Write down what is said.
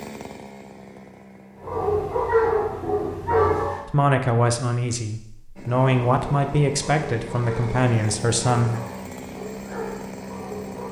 Monica was uneasy, knowing what might be expected from the companions her son